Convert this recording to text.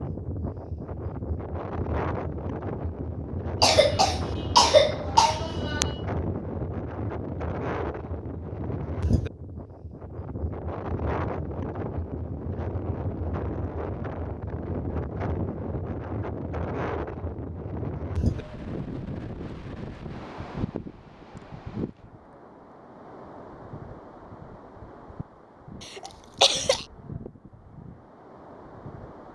(no speech)